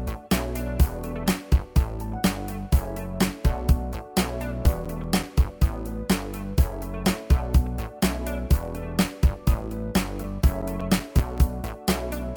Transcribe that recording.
(no speech)